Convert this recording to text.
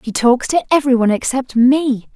He talks to everyone except me.